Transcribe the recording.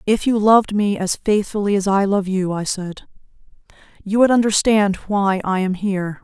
"If you loved me as faithfully as I love you," I said, "you would understand why I am here."